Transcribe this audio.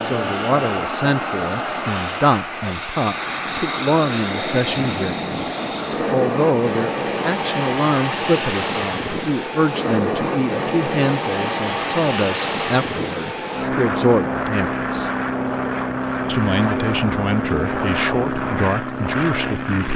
So the water was sent for, and dumped and pumped took long in the session grid, although their action alarmed Flippityflop, who urged them to eat a few handfuls of sawdust afterward to absorb the dampness. To my invitation to enter a short, dark, Jewish-looking